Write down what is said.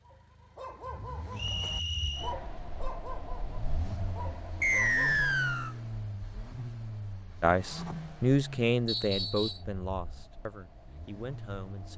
News came that they had both been lost. However, he went home and